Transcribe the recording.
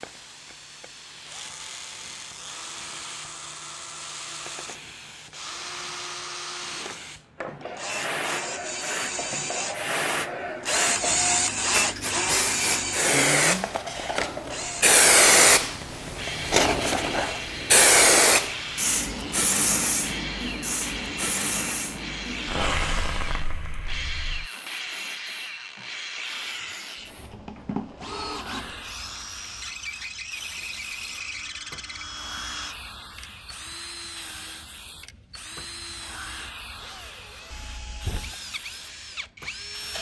(no speech)